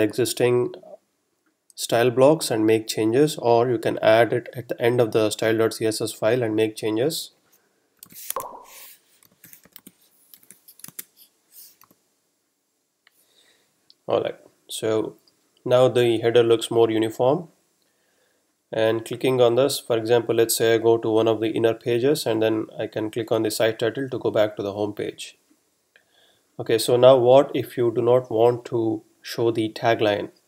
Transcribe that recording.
existing style blocks and make changes, or you can add it at the end of the style.css file and make changes. Alright, so now the header looks more uniform. And clicking on this, for example, let's say I go to one of the inner pages and then I can click on the site title to go back to the home page. Okay, so now what if you do not want to show the tagline?